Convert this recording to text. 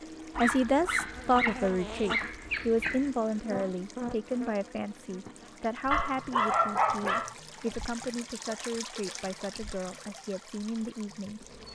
As he thus thought of a retreat, he was involuntarily taken by a fancy that how happy would he be if accompanied to such a retreat by such a girl as he had seen in the evening,